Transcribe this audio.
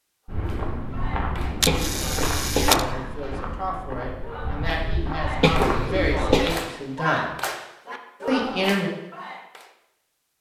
feels tough for it, and that he has very significant time. The